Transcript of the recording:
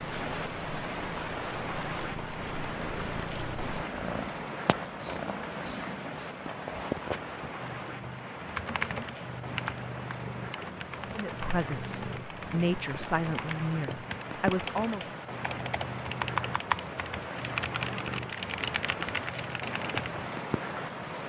Presence, nature silently near. I was almost...